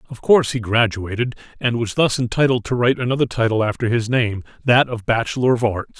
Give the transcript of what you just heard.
Of course he graduated, and was thus entitled to write another title after his name, that of Bachelor of Arts.